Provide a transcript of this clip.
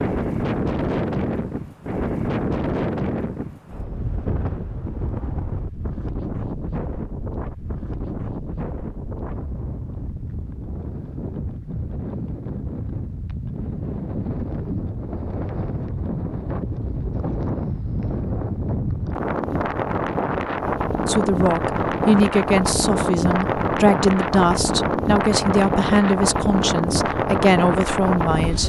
To the rock, unique against sophism, dragged in the dust, now getting the upper hand of his conscience, again overthrown by it.